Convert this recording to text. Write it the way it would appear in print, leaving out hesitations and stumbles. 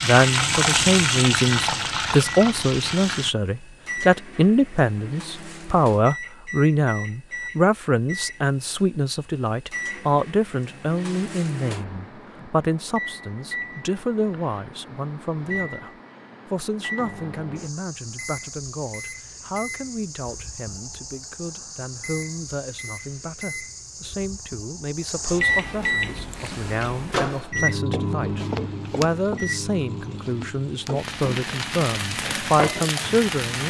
then for the same reasons, this also is necessary that independence, power, renown, reverence and sweetness of delight are different only in name, but in substance differ nowise one from the other. For since nothing can be imagined better than God, how can we doubt him to be good than whom there is nothing better? The same too may be supposed of reverence, of renown, and of pleasant delight, whether the same conclusion is not further confirmed by considering